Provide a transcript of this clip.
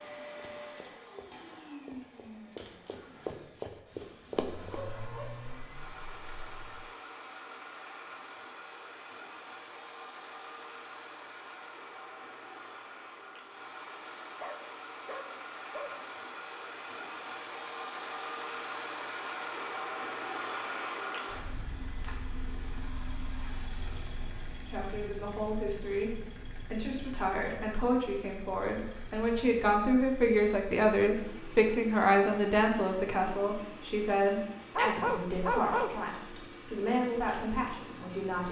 After the whole history, interest retired, and poetry came forward, and when she had gone through her figures like the others, fixing her eyes on the damsel of the castle, she said, "Actors in dim parts are triumphant, but the man without compassion was united